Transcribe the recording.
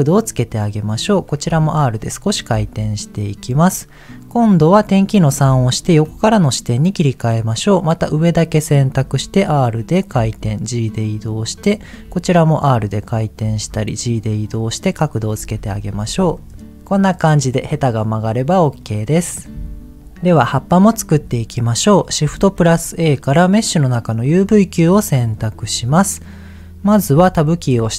角度をつけてあげましょう。こちらも R で少し回転していきます。今度は点キーの3を押して横からの視点に切り替えましょう。また上だけ選択して R で回転、G で移動して、こちらも R で回転したり G で移動して角度をつけてあげましょう。こんな感じでヘタが曲がれば OK です。では葉っぱも作っていきましょう。シフトプラス A からメッシュの中の UV キューを選択します。まずはタブキーを押し